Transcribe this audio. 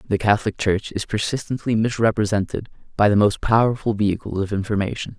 The Catholic Church is persistently misrepresented by the most powerful vehicles of information.